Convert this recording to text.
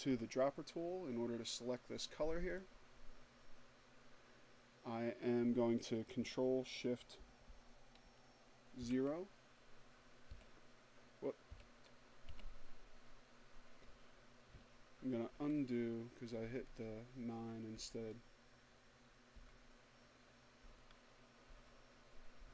to the dropper tool in order to select this color here. I am going to Control-Shift-0. I'm going to undo because I hit the 9 instead.